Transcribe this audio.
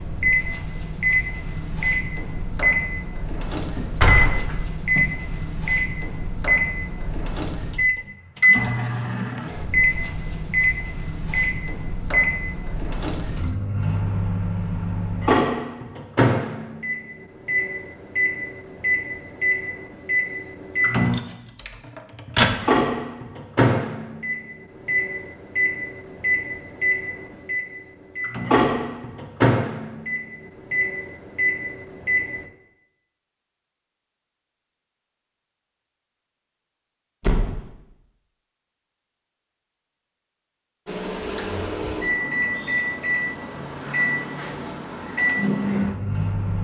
(no speech)